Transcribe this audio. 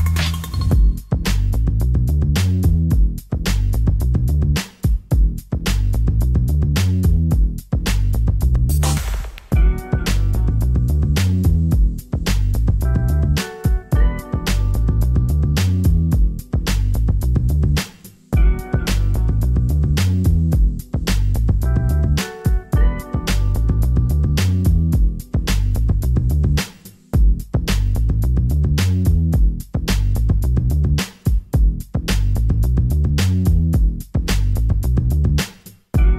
(no speech)